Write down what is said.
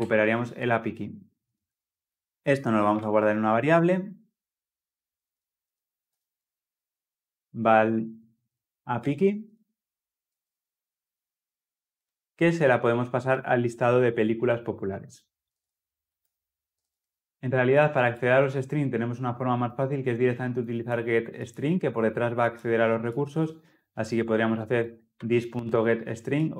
recuperaríamos el API key. Esto nos lo vamos a guardar en una variable. Val API key, que se la podemos pasar al listado de películas populares. En realidad, para acceder a los strings tenemos una forma más fácil, que es directamente utilizar getString, que por detrás va a acceder a los recursos. Así que podríamos hacer this.getString